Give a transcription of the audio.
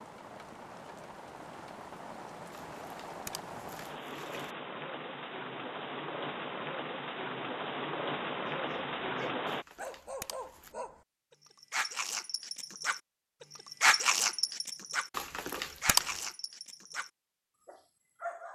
(no speech)